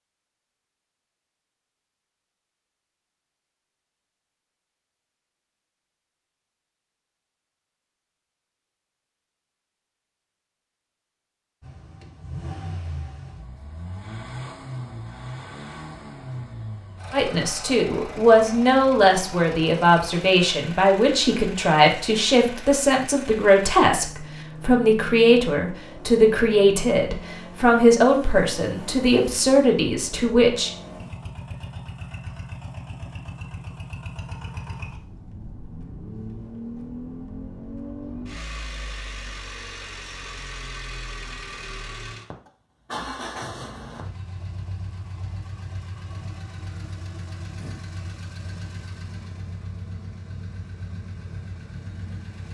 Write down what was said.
Brightness, too, was no less worthy of observation, by which he contrived to shift the sense of the grotesque from the creator to the created, from his own person to the absurdities to which